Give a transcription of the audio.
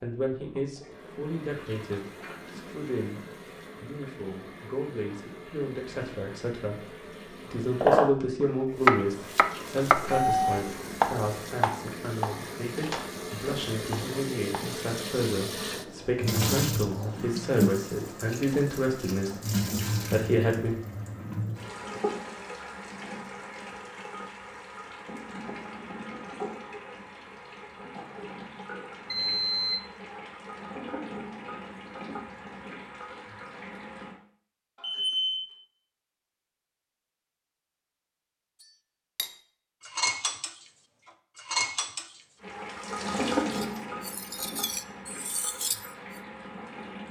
And when he is fully decorated, screwed in, beautiful, gold-laced, plumed, etc., etc., it is impossible to see a more glorious, self-satisfied, proud, fancy, uneducated, blushing to humiliate and such further, speaking gentle of his services and disinterestedness that he had been.